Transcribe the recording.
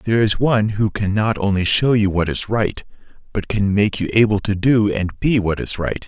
There is one who can not only show you what is right, but can make you able to do and be what is right.